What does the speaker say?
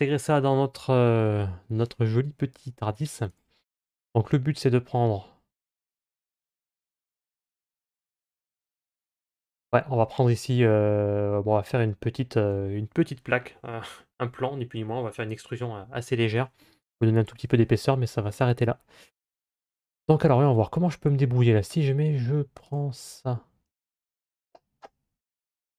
intégrer ça dans notre joli petit TARDIS. Donc le but c'est de prendre... Ouais, on va prendre ici, bon, on va faire une petite plaque, un plan, ni plus ni moins, on va faire une extrusion assez légère. On va donner un tout petit peu d'épaisseur, mais ça va s'arrêter là. Donc alors, on va voir comment je peux me débrouiller là. Si jamais je prends ça.